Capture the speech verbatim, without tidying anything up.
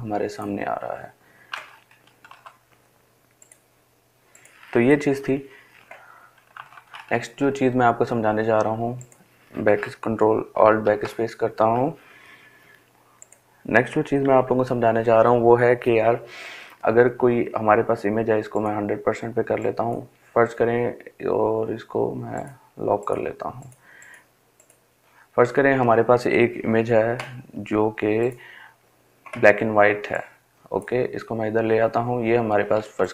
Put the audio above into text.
हमारे सामने आ रहा है। तो ये चीज़ थी। नेक्स्ट जो चीज़ मैं आपको समझाने जा रहा हूँ, back control alt back space करता हूँ। नेक्स्ट जो चीज़ मैं आप लोगों को समझाने जा रहा हूँ वो है कि यार अगर कोई हमारे पास इमेज है, इसको मैं हंड्रेड परसेंट पे कर लेता हूँ, फर्ज करें, और इसको मैं लॉक कर लेता हूँ। फर्ज करें हमारे पास एक इमेज है जो कि ब्लैक एंड वाइट है। ओके, इसको मैं इधर ले आता हूँ। ये हमारे पास फर्ज